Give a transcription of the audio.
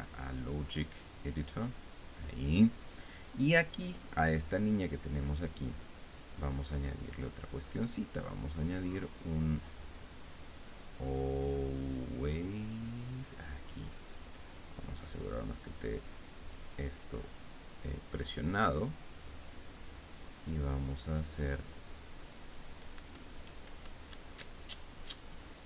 a Logic Editor, ahí. Y aquí, a esta niña que tenemos aquí, vamos a añadirle otra cuestioncita. Vamos a añadir un always aquí. Vamos a asegurarnos que esté esto presionado. Y vamos a hacer